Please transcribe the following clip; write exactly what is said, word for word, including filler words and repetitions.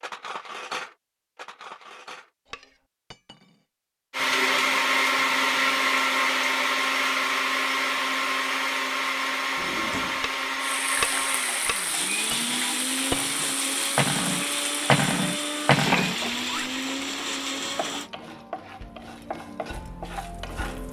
(no speech)